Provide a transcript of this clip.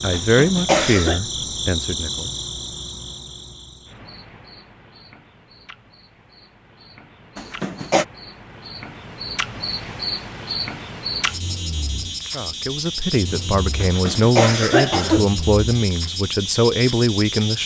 "I very much fear," answered Nicholl. It was a pity that Barbicane was no longer able to employ the means which had so ably weakened the